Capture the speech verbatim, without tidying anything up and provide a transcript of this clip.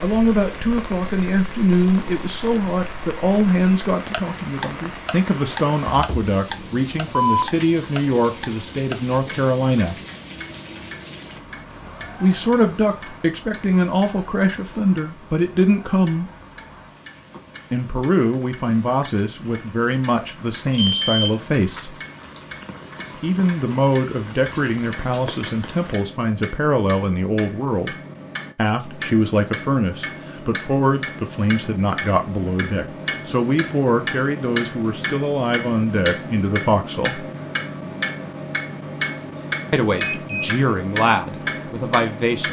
Along about two o'clock in the afternoon, it was so hot that all hands got to talking about it. Think of the stone aqueduct reaching from the city of New York to the state of North Carolina. We sort of ducked, expecting an awful crash of thunder, but it didn't come. In Peru, we find vases with very much the same style of face. Even the mode of decorating their palaces and temples finds a parallel in the Old World. Aft, she was like a furnace, but forward, the flames had not got below deck. So we four carried those who were still alive on deck into the forecastle. Right away, jeering lad, with a vivacious